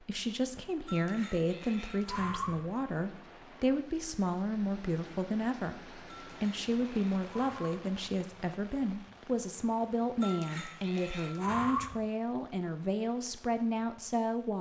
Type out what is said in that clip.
If she just came here and bathed them 3 times in the water, they would be smaller and more beautiful than ever, and she would be more lovely than she has ever been. Was a small-built man, and with her long trail and her veil spreading out so,